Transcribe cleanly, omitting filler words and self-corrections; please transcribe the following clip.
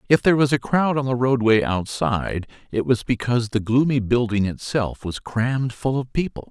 If there was a crowd on the roadway outside, it was because the gloomy building itself was crammed full of people.